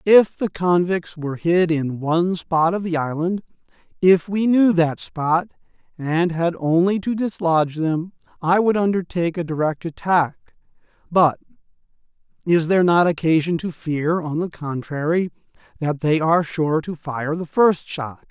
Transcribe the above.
If the convicts were hid in one spot of the island, if we knew that spot and had only to dislodge them, I would undertake a direct attack. But is there not occasion to fear, on the contrary, that they are sure to fire the first shot?